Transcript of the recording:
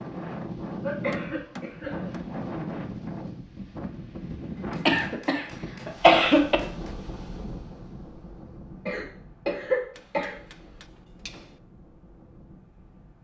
(no speech)